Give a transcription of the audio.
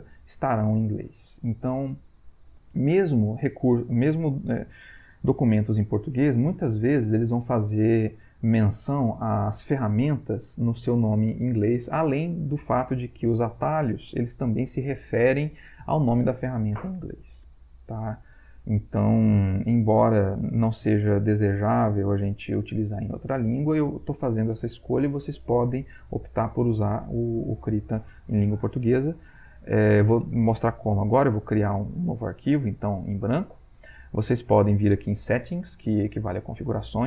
estarão em inglês. Então, mesmo documentos em português, muitas vezes eles vão fazer menção às ferramentas no seu nome em inglês, além do fato de que os atalhos eles também se referem ao nome da ferramenta em inglês. Tá? Então, embora não seja desejável a gente utilizar em outra língua, eu estou fazendo essa escolha e vocês podem optar por usar o Krita em língua portuguesa. Vou mostrar como agora. Eu vou criar um novo arquivo, então em branco. Vocês podem vir aqui em Settings, que equivale a configurações.